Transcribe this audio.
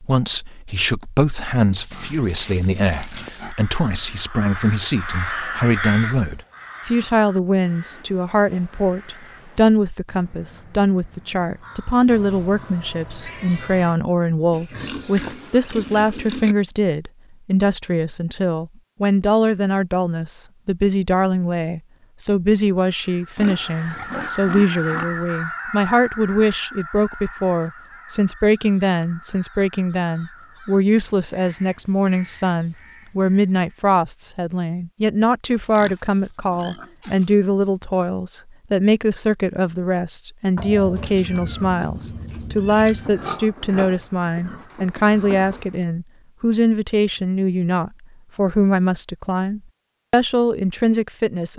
Once he shook both hands furiously in the air, and twice he sprang from his seat and hurried down the road. Futile the winds to a heart in port, done with the compass, done with the chart, to ponder little workmanships in crayon or in wool. With this was last her fingers did, industrious until, when duller than our dullness, the busy darling lay, so busy was she finishing, so leisurely were we. My heart would wish it broke before, since breaking then, were useless as next morning's sun, where midnight frosts had lain. Yet not too far to come at call, and do the little toils that make the circuit of the rest, and deal occasional smiles to lives that stoop to notice mine, and kindly ask it in, whose invitation knew you not, for whom I must decline? Special intrinsic fitness